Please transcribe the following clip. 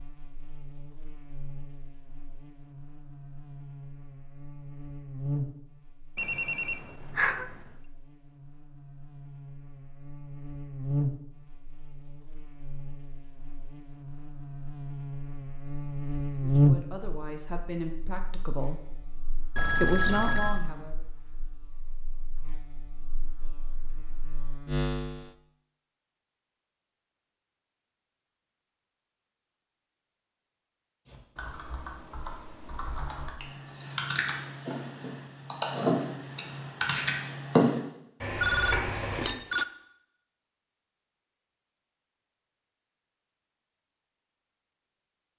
Otherwise have been impracticable. It was not long, however.